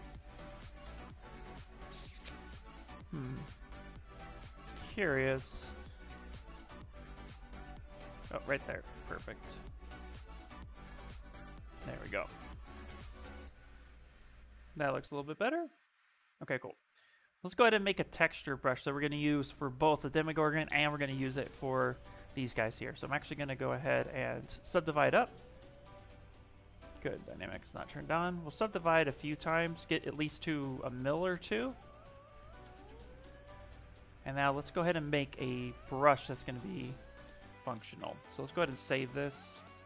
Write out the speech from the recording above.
Curious. Oh, right there. Perfect. There we go. That looks a little bit better. Okay, cool. Let's go ahead and make a texture brush that we're going to use for both the Demogorgon and we're going to use it for these guys here. So I'm actually going to go ahead and subdivide up. Good, dynamics not turned on. We'll subdivide a few times, get at least to a mill or two. And now let's go ahead and make a brush that's going to be functional. So let's go ahead and save this.